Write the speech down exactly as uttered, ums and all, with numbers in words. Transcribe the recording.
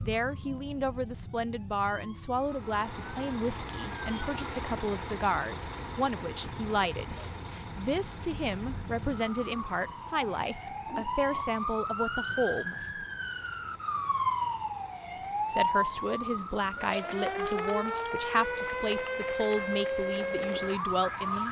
There, he leaned over the splendid bar and swallowed a glass of plain whiskey and purchased a couple of cigars, one of which he lighted. This, to him, represented in part high life, a fair sample of what the whole must be, said Hurstwood, his black eyes lit with a warmth which half displaced the cold make-believe that usually dwelt in them.